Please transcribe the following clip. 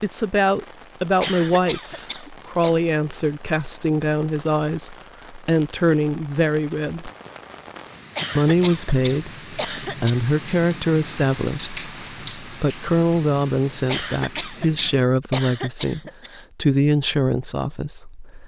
It's about my wife, Crawley answered, casting down his eyes and turning very red. Money was paid and her character established, but Colonel Dobbin sent back his share of the legacy to the insurance office.